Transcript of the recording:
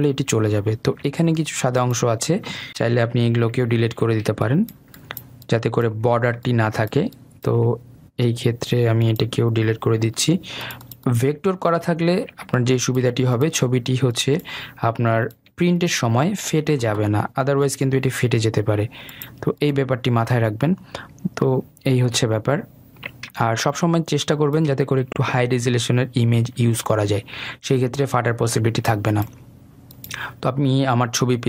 এটি চলে যাবে। তো এখানে কিছু সাদা অংশ আছে, চাইলে আপনি এগুলোকেও ডিলিট করে দিতে পারেন যাতে করে বর্ডারটি না থাকে। তো এই ক্ষেত্রে আমি এটাকেও ডিলিট করে দিচ্ছি। ভেক্টর করা থাকলে আপনার যে সুবিধাটি হবে, ছবিটি হচ্ছে আপনার প্রিন্টের সময় ফেটে যাবে না, আদারওয়াইজ কিন্তু এটি ফেটে যেতে পারে। তো এই ব্যাপারটি মাথায় রাখবেন। তো এই হচ্ছে ব্যাপার। আর সবসময় চেষ্টা করবেন যাতে করে একটু হাই রেজুলেশনের ইমেজ ইউজ করা যায়, সেই ক্ষেত্রে ফাটার পসিবিলিটি থাকবে না। তো আপনি আমার ছবি